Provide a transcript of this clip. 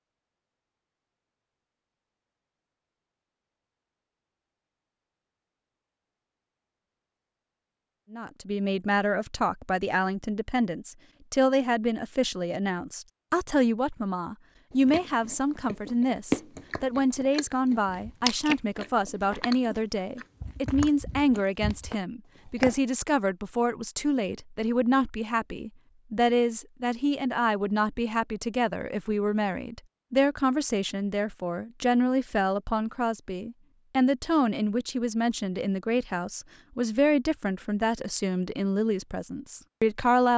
not to be made matter of talk by the Allington dependents till they had been officially announced. "I'll tell you what, mamma, you may have some comfort in this, that when today's gone by, I shan't make a fuss about any other day. It means anger against him, because he discovered before it was too late that he would not be happy, that is, that he and I would not be happy together if we were married." Their conversation, therefore, generally fell upon Crosbie, and the tone in which he was mentioned in the great house was very different from that assumed in Lily's presence. Carlyle